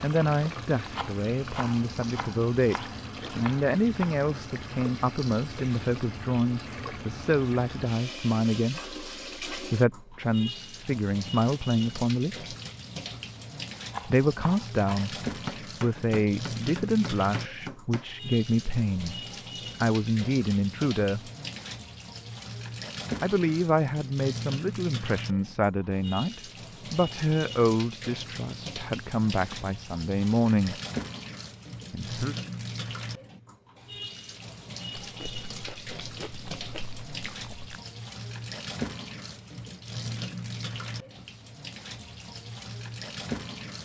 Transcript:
and then I dashed away upon the subject of old age, and anything else that came uppermost in the hope of drawing the soul-lighted eyes to mine again, with that transfiguring smile playing upon the lips. They were cast down with a diffident blush which gave me pain. I was indeed an intruder. I believe I had made some little impression Saturday night, but her old distrust had come back by Sunday morning.